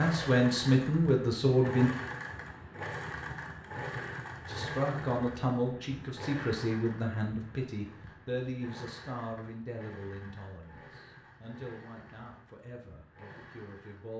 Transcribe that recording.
when smitten with the sword of struck on the tumbled cheek of secrecy with the hand of pity, there leaves a scar of indelible intolerance, until wiped out forever with the curative ball.